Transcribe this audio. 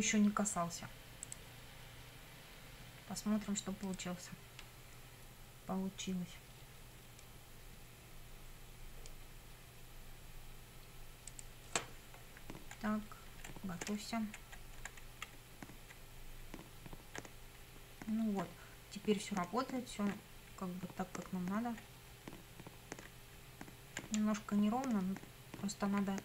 еще не касался. Посмотрим, что получилось. Так, готовься. Ну вот, теперь все работает, все как бы так, как нам надо. Немножко неровно, просто надо